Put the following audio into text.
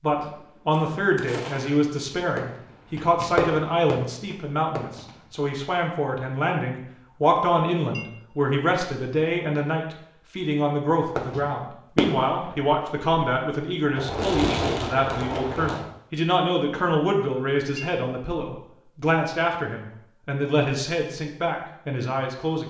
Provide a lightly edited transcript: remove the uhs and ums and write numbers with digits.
But on the third day, as he was despairing, he caught sight of an island steep and mountainous. So he swam for it and, landing, walked on inland, where he rested a day and a night, feeding on the growth of the ground. Meanwhile, he watched the combat with an eagerness fully equal to that of the old colonel. He did not know that Colonel Woodville raised his head on the pillow, glanced after him, and then let his head sink back and his eyes close again.